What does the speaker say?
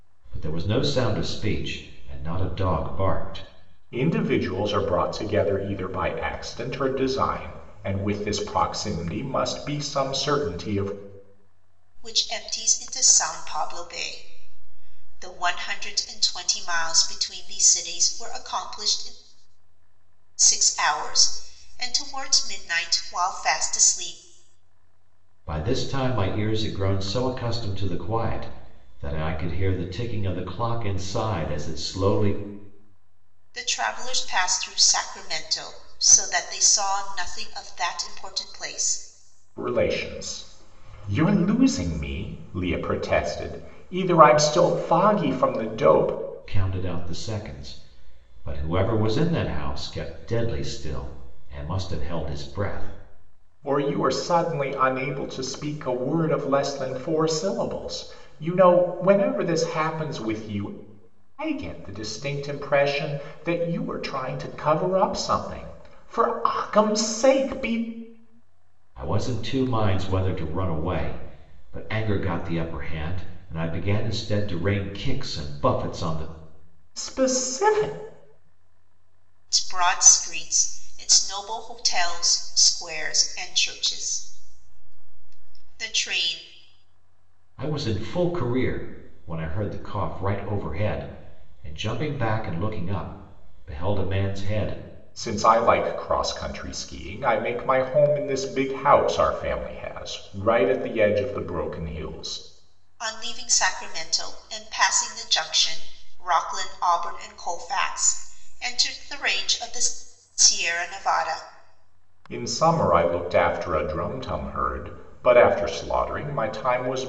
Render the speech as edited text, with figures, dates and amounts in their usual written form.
But there was no sound of speech, and not a dog barked. Individuals are brought together either by accident or design, and with this proximity must be some certainty of which empties into San Pablo Bay. The 120 miles between these cities were accomplished in 6 hours, and towards midnight, while fast asleep. By this time my ears had grown so accustomed to the quiet that I could hear the ticking of the clock inside as it slowly. The travelers passed through Sacramento, so that they saw nothing of that important place. Relations. You're losing me, Leah protested. Either I'm still foggy from the dope. Counted out the seconds, but whoever was in that house kept deadly still and must have held his breath. Or you are suddenly unable to speak a word of less than 4 syllables. You know, whenever this happens with you, I get the distinct impression that you are trying to cover up something. For Occam's sake, I was in 2 minds whether to run away, but anger got the upper hand, and I began instead to rain kicks and buffets on the specific. Its broad streets, its noble hotels, squares, and churches. The train. I was in full career when I heard the cough right overhead, and jumping back and looking up, beheld a man's head. Since I like cross-country skiing, I make my home in this big house our family has, right at the edge of the Broken Hills. On leaving Sacramento and passing the junction, Rocklin, Auburn, and Colfax, entered the range of the Sierra Nevada. In summer I looked after a drum-tum herd, but after slaughtering, my time was